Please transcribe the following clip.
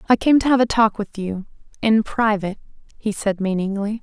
I came to have a talk with you, in private, he said meaningly.